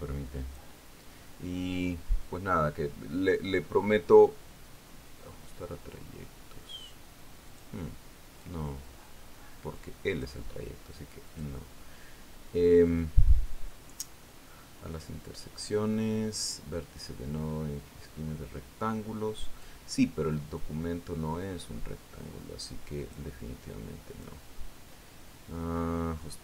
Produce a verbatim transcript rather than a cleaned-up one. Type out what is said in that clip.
permite. Y pues nada, que le, le prometo ajustar a trayectos. Hmm, no, porque él es el trayecto, así que no. Eh, a las intersecciones, vértices de nodo en esquinas de rectángulos. Sí, pero el documento no es un rectángulo, así que definitivamente no. Uh,